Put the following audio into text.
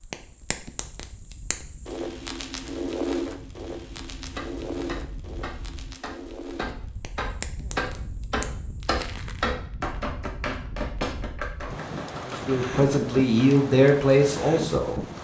Will presently yield their place also.